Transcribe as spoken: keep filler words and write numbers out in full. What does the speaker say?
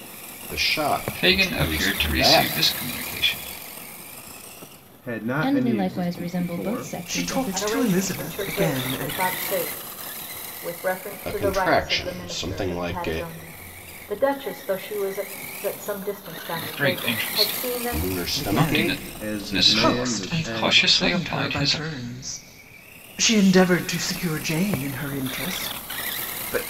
The shop. Fagan appeared to receive this communication. Had not Enemy likewise resemble before. Both sexes. She talked to Elizabeth again. With reference a to contraction, the rights of the something like a... The Duchess, though she was at, at some distance down the road, had seen them... Lunar stomach as Miss cautiously applied his... Turns. She endeavored to secure Jane in her interest, but